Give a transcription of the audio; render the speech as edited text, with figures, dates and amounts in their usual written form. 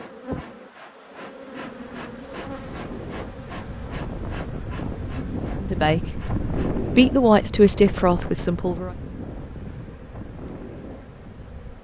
To bake. Beat the whites to a stiff froth with some pulverized